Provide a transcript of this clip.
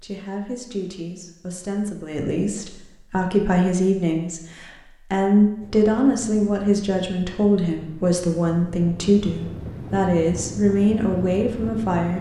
to have his duties, ostensibly at least, occupy his evenings, and did honestly what his judgment told him was the one thing to do. That is, remain away from the fire